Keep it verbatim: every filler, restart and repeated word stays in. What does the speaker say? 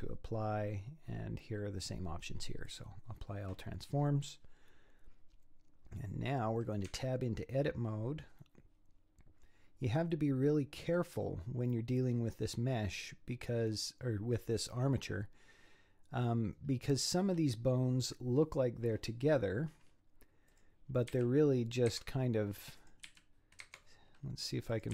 to apply, and here are the same options here. So apply all transforms. And now we're going to tab into edit mode. You have to be really careful when you're dealing with this mesh because, or with this armature, um, because some of these bones look like they're together, but they're really just kind of, let's see if I can